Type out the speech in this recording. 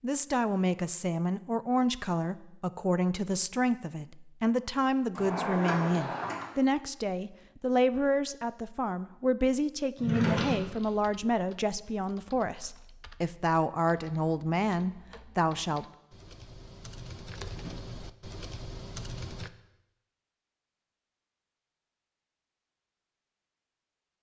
This dye will make a salmon or orange color according to the strength of it and the time the goods remain in. The next day the laborers at the farm were busy taking in the hay from a large meadow just beyond the forest. If thou art an old man, thou shalt